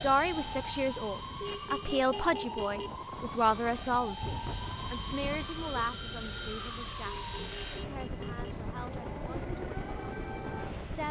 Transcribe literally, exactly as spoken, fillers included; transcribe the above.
Dari was six years old, a pale, pudgy boy with rather a solemn face, and smears of molasses on the sleeve of his jacket. Pairs of hands were held out once and twice.